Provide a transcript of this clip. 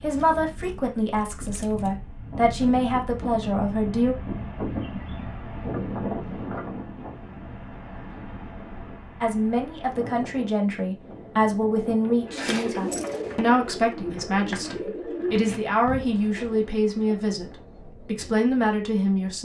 His mother frequently asks us over, that she may have the pleasure of her dear... as many of the country gentry as were within reach to meet us. Now expecting His Majesty, it is the hour he usually pays me a visit. Explain the matter to him yourself.